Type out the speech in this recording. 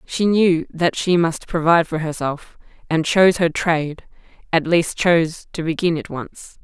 She knew that she must provide for herself, and chose her trade, at least chose to begin it once.